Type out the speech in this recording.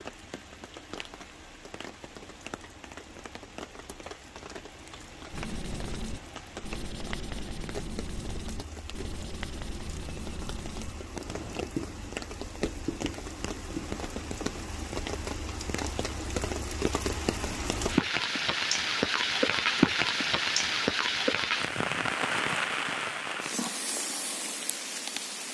(no speech)